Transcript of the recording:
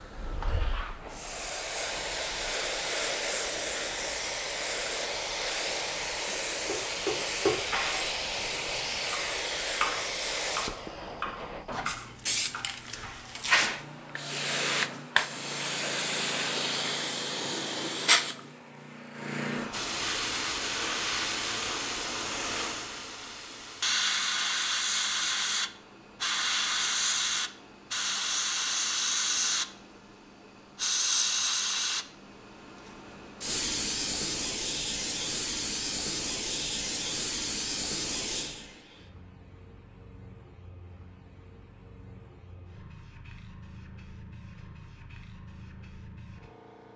(no speech)